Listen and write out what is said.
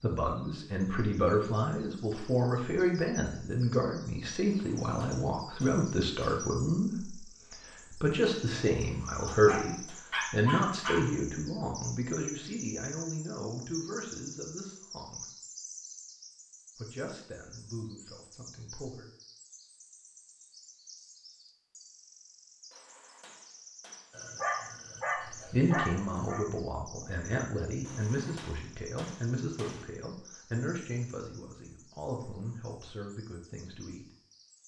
The bugs and pretty butterflies will form a fairy band and guard me safely while I walk throughout this dark woodland. But just the same, I'll hurry and not stay here too long, because you see, I only know 2 verses of the song. But just then, Lulu felt something pull her. In came Mama Wibblewobble and Aunt Letty and Mrs. Bushytail and Mrs. Littletail and Nurse Jane Fuzzy Wuzzy, all of whom helped serve the good things to eat.